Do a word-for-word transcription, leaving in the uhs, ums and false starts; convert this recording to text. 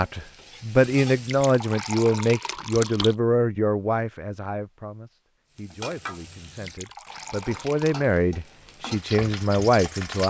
But in acknowledgment you will make your deliverer your wife, as I have promised." He joyfully consented, but before they married she changed my wife into a